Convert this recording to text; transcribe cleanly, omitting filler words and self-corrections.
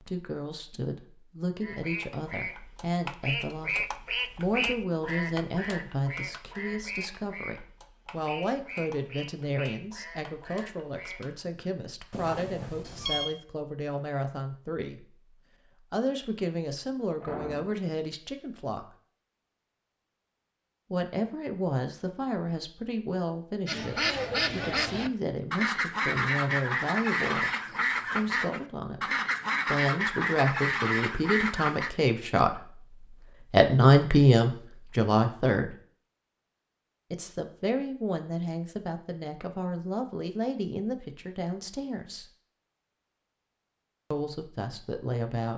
Two girls stood looking at each other and at the lock, more bewildered than ever by this curious discovery, while white-coated veterinarians, agricultural experts, and chemists prodded and poked Sally's Cloverdale Marathon 3. Others were giving a similar going-over to Hetty's chicken flock. Whatever it was, the fire has pretty well finished it. You could see that it must have been rather valuable. There was gold on it. Plans were drafted for the repeated atomic cave shot at 9 p.m. July 3rd. It's the very one that hangs about the neck of our lovely lady in the picture downstairs. Shoals of dust that lay about.